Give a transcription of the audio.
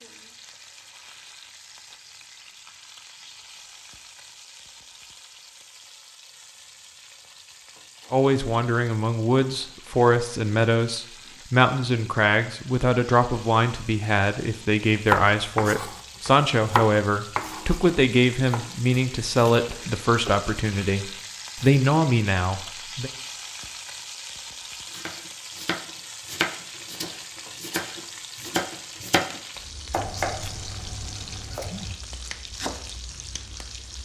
Always wandering among woods, forests, and meadows, mountains and crags, without a drop of wine to be had if they gave their eyes for it. Sancho, however, took what they gave him, meaning to sell it the first opportunity. They gnaw me now.